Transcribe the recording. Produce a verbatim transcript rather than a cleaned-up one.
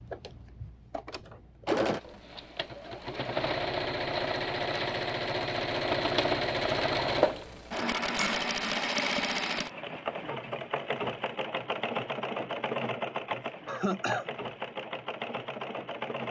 (no speech)